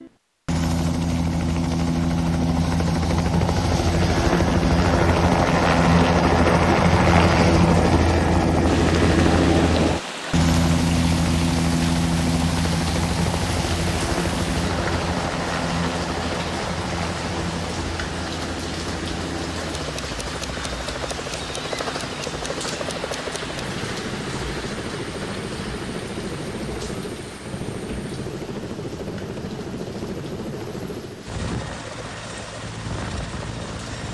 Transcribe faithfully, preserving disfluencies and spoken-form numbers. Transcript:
(no speech)